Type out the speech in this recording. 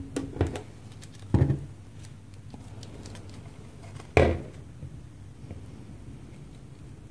(no speech)